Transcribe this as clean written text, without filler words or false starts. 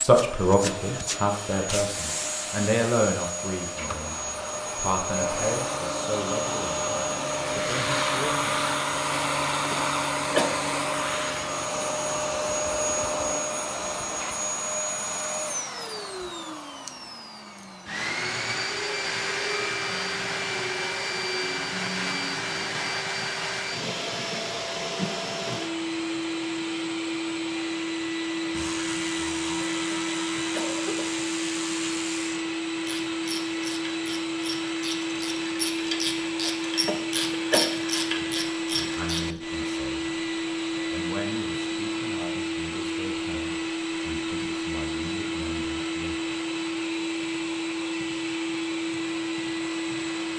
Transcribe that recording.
Such prerogatives have their person, and they alone are free from them. Parthenopeus was so lovely that when he